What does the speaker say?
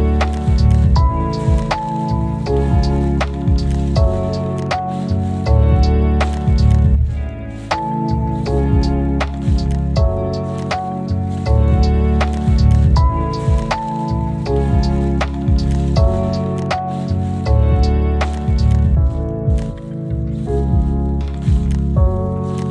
(no speech)